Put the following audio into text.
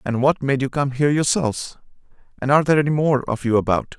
And what made you come here yourselves? And are there any more of you about?